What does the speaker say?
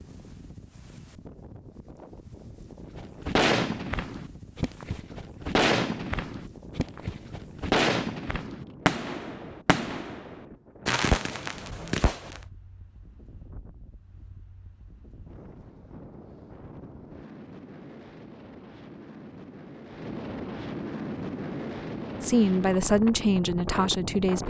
Seen by the sudden change in Natasha 2 days